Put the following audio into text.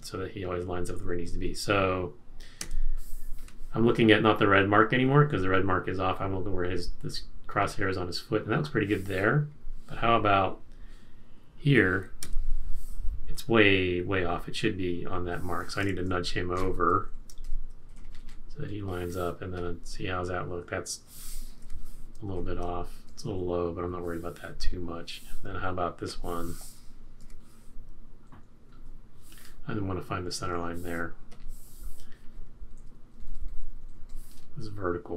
so that he always lines up where it needs to be. So I'm looking at not the red mark anymore because the red mark is off. I'm looking where this crosshair is on his foot, and that looks pretty good there. But how about here? It's way off. It should be on that mark, so I need to nudge him over so that he lines up, and then see how's that look. That's a little bit off. It's a little low, but I'm not worried about that too much. And then how about this one? I didn't want to find the center line there. This is vertical.